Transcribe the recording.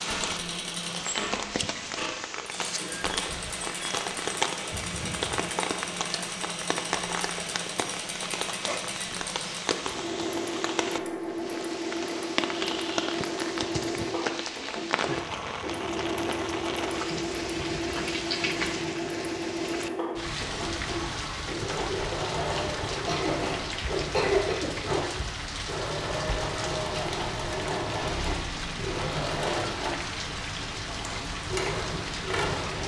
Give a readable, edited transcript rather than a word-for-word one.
(no speech)